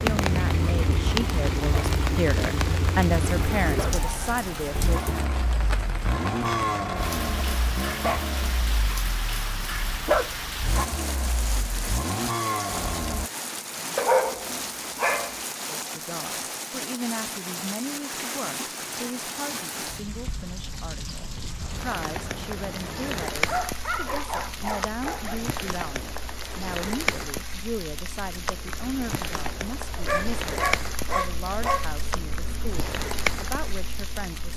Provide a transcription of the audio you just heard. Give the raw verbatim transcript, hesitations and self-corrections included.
feeling that maybe she cared for was Theodore, and as her parents were decidedly opposed to her. For even after these many weeks of work, there was hardly a single finished article. Surprised, she read in clear letters, Madame du Laune. Now immediately, Julia decided that the owner of the dog must be a mistress of a large house near the school, about which her friends were